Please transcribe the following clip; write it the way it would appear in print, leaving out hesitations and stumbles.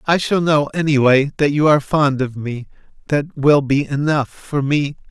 I shall know anyway that you are fond of me. That will be enough for me.